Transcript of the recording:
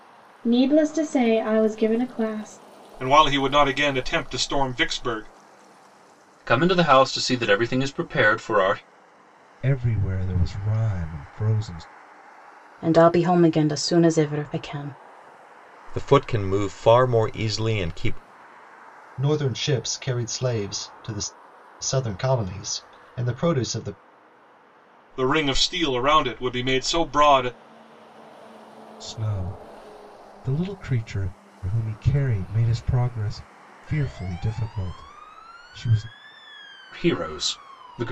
Needless to say, I was given a class. And while he would not again attempt to storm Vicksburg. Come into the house to see that everything is prepared for our... Everywhere there was rime and frozen. And I'll be home again as soon as ever I can. The foot can move far more easily and keep... Northern ships carried slaves to the southern colonies, and the produce of the ring of steel around it would be made so broad... Snow, the little creature whom he carried, made his progress fearfully difficult. She was... Heroes.